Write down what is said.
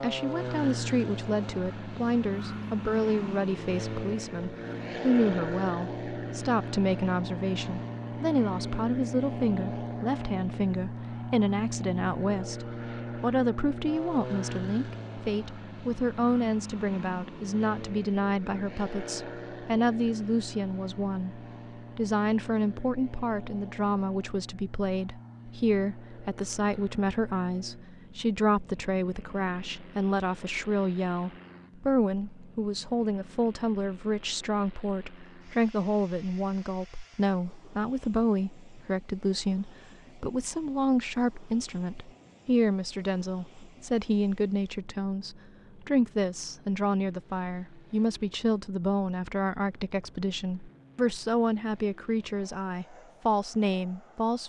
As she went down the street which led to it, Blinders, a burly, ruddy-faced policeman, who knew her well, stopped to make an observation. Then he lost part of his little finger, left-hand finger, in an accident out west. What other proof do you want, Mr. Link? Fate, with her own ends to bring about, is not to be denied by her puppets, and of these Lucien was one, designed for an important part in the drama which was to be played. Here, at the sight which met her eyes, she dropped the tray with a crash, and let off a shrill yell. Berwin, who was holding a full tumbler of rich, strong port, drank the whole of it in one gulp. "No, not with the bowie," corrected Lucien, "but with some long, sharp instrument. Here, Mr. Denzil," said he in good-natured tones, "drink this, and draw near the fire. You must be chilled to the bone after our Arctic expedition. For so unhappy a creature as I, false name, false